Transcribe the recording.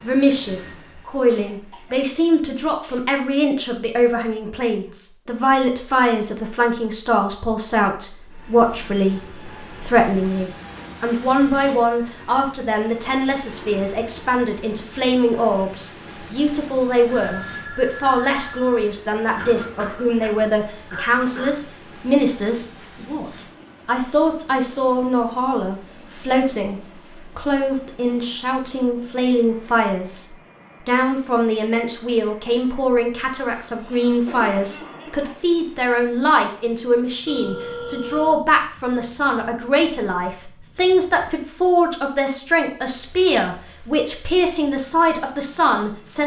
vermiceous, coiling. They seemed to drop from every inch of the overhanging plains. The violet fires of the flanking stars pulsed out, watchfully, threateningly. And one by one, after them, the 10 lesser spheres expanded into flaming orbs. Beautiful they were, but far less glorious than that disk of whom they were the counselors, ministers. What? I thought I saw Norhala, floating, clothed in shouting, flailing fires. Down from the immense wheel came pouring cataracts of green fires, could feed their own life into a machine to draw back from the sun a greater life. Things that could forge of their strength a spear, which, piercing the side of the sun, sent